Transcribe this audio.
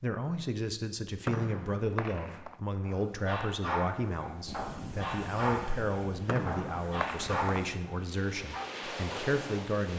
There always existed such a feeling of brotherly love among the old trappers of the Rocky Mountains that the hour of peril was never the hour for separation or desertion, and carefully guarding